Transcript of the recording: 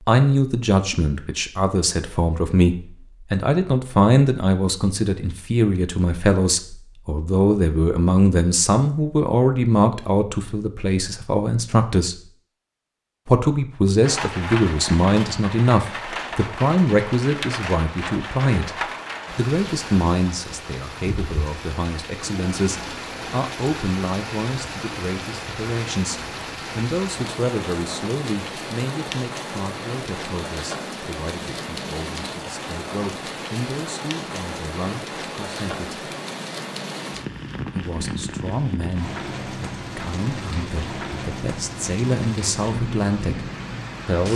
I knew the judgment which others had formed of me, and I did not find that I was considered inferior to my fellows, although there were among them some who were already marked out to fill the places of our instructors. For to be possessed of a vigorous mind is not enough. The prime requisite is rightly to apply it. The greatest minds, as they are capable of the highest excellences, are open likewise to the greatest operations, and those who travel very slowly may yet make far greater progress, provided they keep always to the straight road, than those who, while they run, forsake it. He was a strong man, Count Anke, the best sailor in the South Atlantic.